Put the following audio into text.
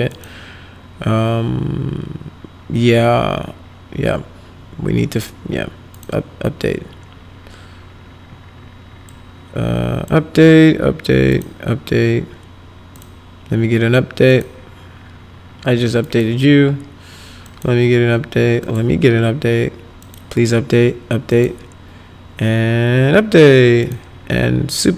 Yeah, we need to update. Update. Let me get an update. I just updated you. Let me get an update. Please update and update and super.